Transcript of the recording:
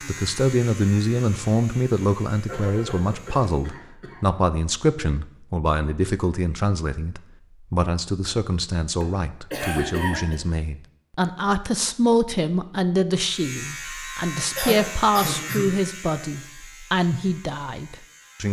The custodian of the museum informed me that local antiquaries were much puzzled, not by the inscription or by any difficulty in translating it, but as to the circumstance or rite to which allusion is made. And Arthur smote him under the shield, and the spear passed through his body, and he died.